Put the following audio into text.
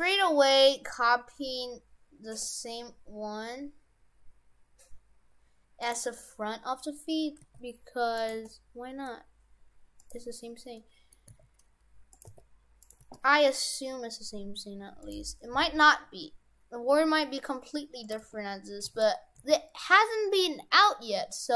straight away copying the same one as the front of the feet, because why not? It's the same thing. I assume it's the same thing, at least. It might not be. The word might be completely different as this, but it hasn't been out yet, so